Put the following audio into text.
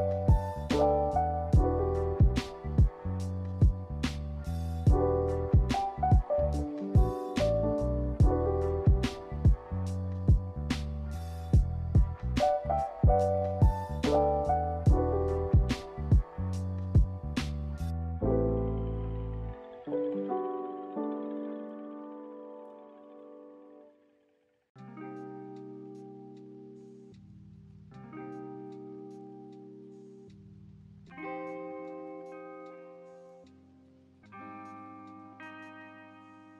(no speech)